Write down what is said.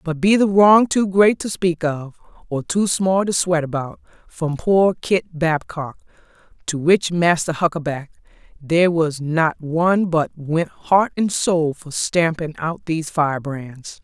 But be the wrong too great to speak of, or too small to sweat about, from poor Kit Babcock to rich Master Huckaback, there was not one but went heart and soul for stamping out these firebrands.